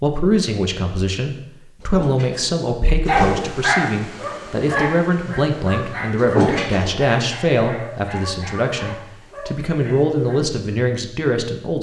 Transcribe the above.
While perusing which composition, Twemlow makes some opaque approach to perceiving that if the Reverend blank blank and the Reverend dash dash fail after this introduction to become enrolled in the list of Veneering's dearest and oldest